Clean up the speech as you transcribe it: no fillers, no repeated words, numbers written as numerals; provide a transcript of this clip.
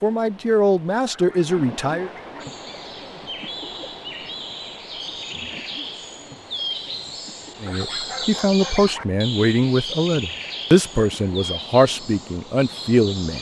For my dear old master is a retired... He found the postman waiting with a letter. This person was a harsh-speaking, unfeeling man.